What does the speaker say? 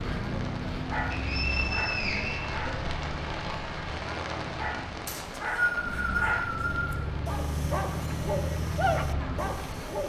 (no speech)